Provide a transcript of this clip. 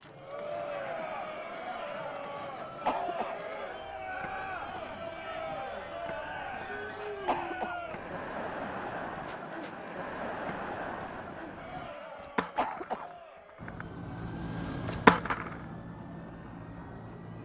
(no speech)